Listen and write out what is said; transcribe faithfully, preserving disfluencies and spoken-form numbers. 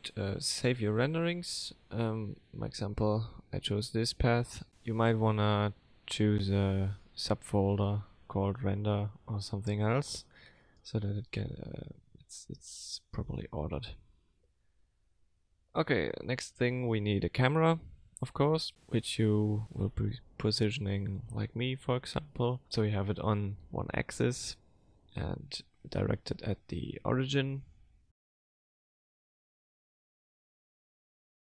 uh, save your renderings. Um, my example, I chose this path. You might wanna choose a subfolder called render or something else, so that it can uh, it's it's properly ordered. Okay, next thing, we need a camera, of course, which you will be positioning like me, for example. So you have it on one axis and directed at the origin.